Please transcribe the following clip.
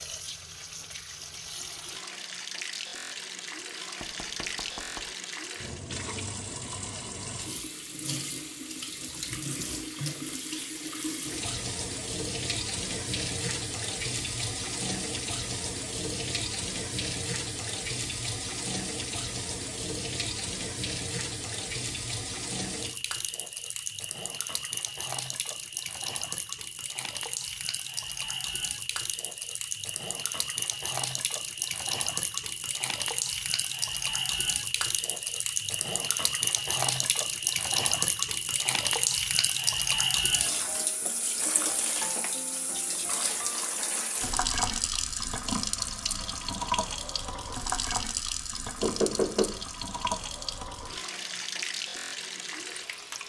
(no speech)